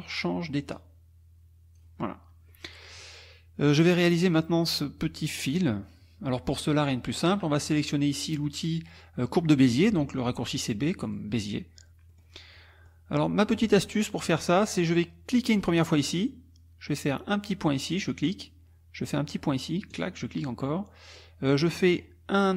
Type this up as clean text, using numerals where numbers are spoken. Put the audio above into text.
change d'état. Voilà. Je vais réaliser maintenant ce petit fil. Alors pour cela, rien de plus simple, on va sélectionner ici l'outil courbe de Bézier, donc le raccourci CB comme Bézier. Alors ma petite astuce pour faire ça, c'est je vais cliquer une première fois ici, je vais faire un petit point ici, je clique, je fais un petit point ici, clac, je clique encore, je fais un